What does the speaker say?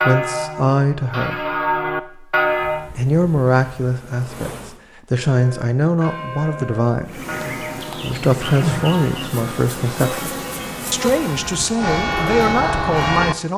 went I to her. In your miraculous aspects, there shines I know not what of the divine, which doth transform you to my first conception. Strange to say, they are not called mice in